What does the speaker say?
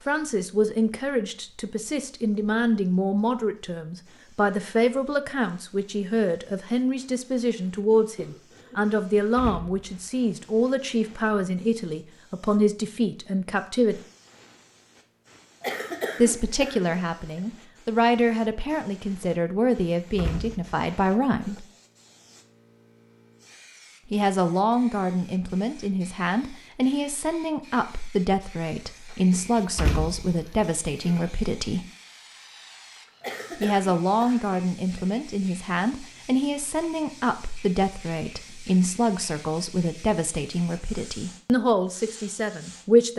Francis was encouraged to persist in demanding more moderate terms by the favourable accounts which he heard of Henry's disposition towards him, and of the alarm which had seized all the chief powers in Italy upon his defeat and captivity. This particular happening the writer had apparently considered worthy of being dignified by rhyme. He has a long garden implement in his hand, and he is sending up the death rate in slug circles with a devastating rapidity. He has a long garden implement in his hand, and he is sending up the death rate in slug circles with a devastating rapidity. In the whole 67, which